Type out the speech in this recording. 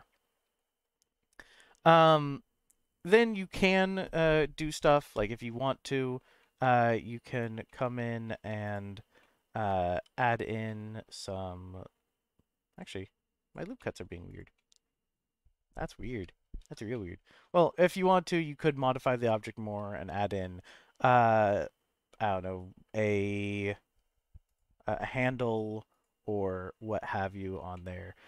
Then you can do stuff like if you want to, you can come in and add in some. Actually, my loop cuts are being weird. That's weird. That's real weird. Well, if you want to, you could modify the object more and add in, I don't know, a handle or what have you on there.